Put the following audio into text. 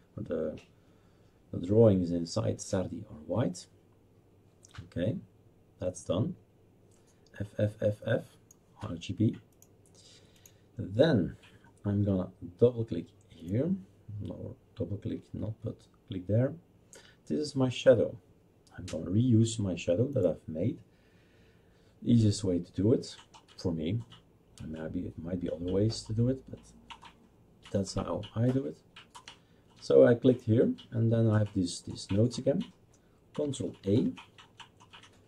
the drawings inside Sardi are white. Okay, that's done. FFFF RGB. Then I'm gonna double click here, or double click not, but click there. This is my shadow. I'm gonna reuse my shadow that I've made. Easiest way to do it for me. Maybe it might be other ways to do it, but that's how I do it. So I clicked here, and then I have these nodes again. Ctrl A,